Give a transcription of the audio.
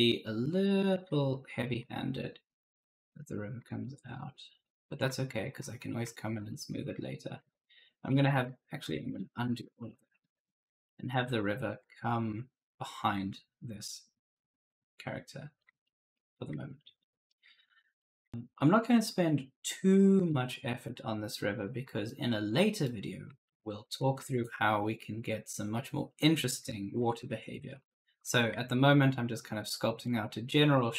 be a little heavy-handed as the rim comes out, but that's okay because I can always come in and smooth it later. I'm going to undo all of that and have the river come behind this character for the moment. I'm not going to spend too much effort on this river because in a later video we'll talk through how we can get some much more interesting water behavior. So at the moment I'm just kind of sculpting out a general